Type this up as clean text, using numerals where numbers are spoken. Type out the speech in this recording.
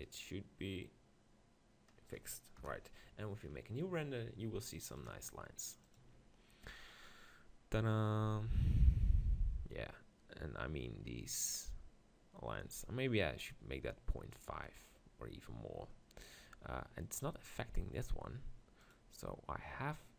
it should be fixed, right? And if you make a new render, you will see some nice lines. Ta-da! Yeah, and I mean these lines. Maybe I should make that 0.5 or even more. And it's not affecting this one, so I have